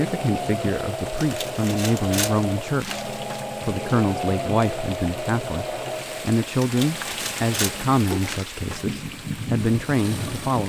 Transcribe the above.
significant figure of the priest from the neighboring Roman church, for the colonel's late wife had been Catholic, and the children, as is common in such cases, had been trained to follow